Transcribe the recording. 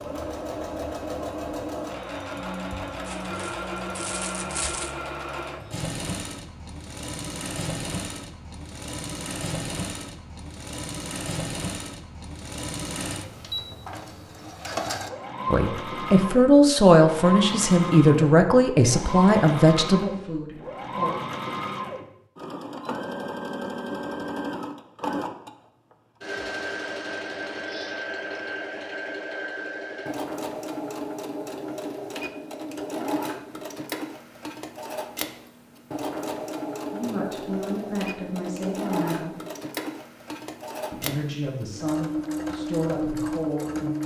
A fertile soil furnishes him either directly a supply of vegetable food energy of the sun stored up in coal and